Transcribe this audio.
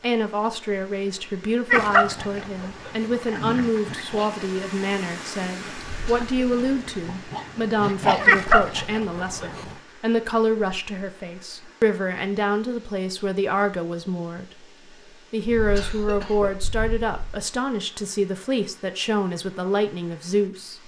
Anne of Austria raised her beautiful eyes toward him, and with an unmoved suavity of manner said, "What do you allude to?" Madame felt the reproach and the lesson, and the color rushed to her face, river, and down to the place where the Argo was moored. The heroes who were aboard started up, astonished to see the fleece that shone as with the lightning of Zeus.